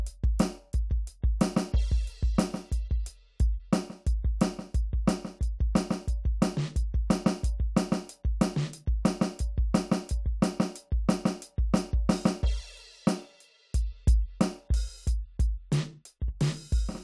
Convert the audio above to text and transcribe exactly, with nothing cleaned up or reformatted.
(no speech)